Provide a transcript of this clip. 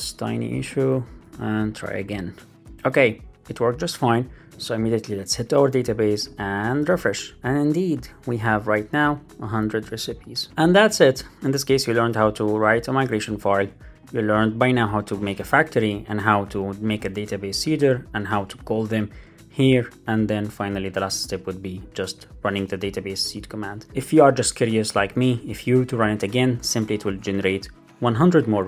tiny issue, and try again. Okay, it worked just fine. So immediately let's head to our database and refresh. And indeed, we have right now 100 recipes. And that's it. In this case, you learned how to write a migration file. You learned by now how to make a factory and how to make a database seeder and how to call them here. And then finally, the last step would be just running the database seed command. If you are just curious like me, if you were to run it again, simply it will generate 100 more